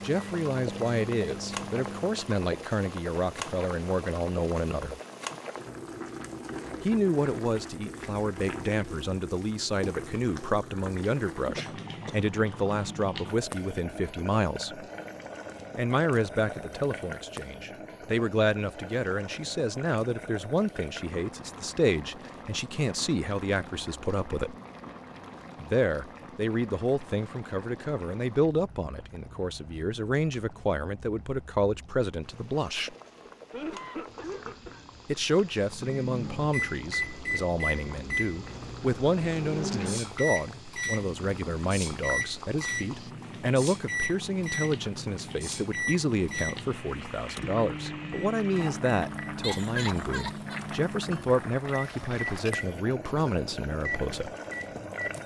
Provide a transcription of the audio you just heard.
Jeff realized why it is that of course men like Carnegie or Rockefeller and Morgan all know one another. He knew what it was to eat flour-baked dampers under the lee side of a canoe propped among the underbrush, and to drink the last drop of whiskey within 50 miles. And Myra is back at the telephone exchange. They were glad enough to get her, and she says now that if there's one thing she hates, it's the stage, and she can't see how the actresses put up with it. There, they read the whole thing from cover to cover, and they build up on it, in the course of years, a range of acquirement that would put a college president to the blush. It showed Jeff sitting among palm trees, as all mining men do, with one hand on his knee and a dog, one of those regular mining dogs, at his feet, and a look of piercing intelligence in his face that would easily account for $40,000. But what I mean is that, till the mining boom, Jefferson Thorpe never occupied a position of real prominence in Mariposa.